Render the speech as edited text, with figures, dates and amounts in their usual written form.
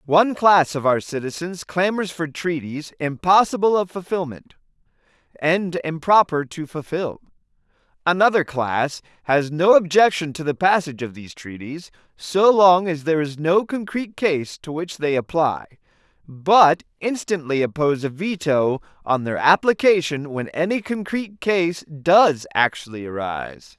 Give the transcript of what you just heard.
One class of our citizens clamors for treaties impossible of fulfillment and improper to fulfill. Another class has no objection to the passage of these treaties so long as there is no concrete case to which they apply, but instantly oppose a veto on their application when any concrete case does actually arise.